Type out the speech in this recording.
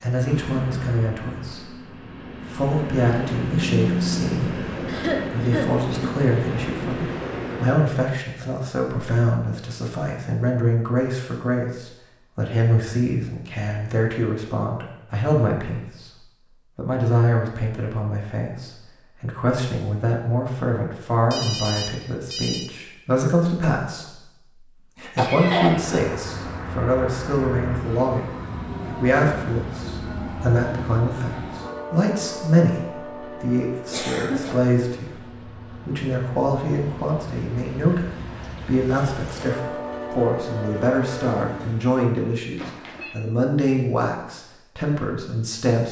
and as each one was coming unto us, full of beatitude, the shade was seen, or the effulge was clear that issued from it. My own affection fell so profound as to suffice in rendering grace for grace. Let him who sees and can thereto respond. I held my peace, but my desire was painted upon my face, and questioning with that more fervent far than by articulate speech. Thus it comes to pass, if one food sates, for another still remains the longing. We ask for this, and that decline with thanks. Lights many the eighth sphere displays to you, which in their quality and quantity may noted be of aspects different. For suddenly a better star, enjoying delicious, and the mundane wax tempers and stamps